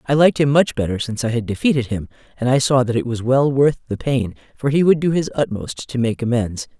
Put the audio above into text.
I liked him much better since I had defeated him, and I saw that it was well worth the pain, for he would do his utmost to make amends.